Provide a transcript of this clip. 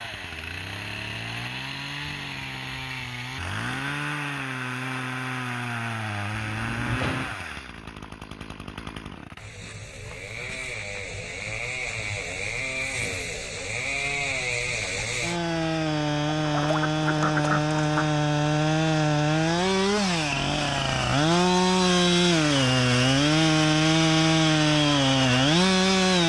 (no speech)